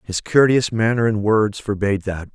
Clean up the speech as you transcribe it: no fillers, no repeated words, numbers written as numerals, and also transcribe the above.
His courteous manner and words forbade that.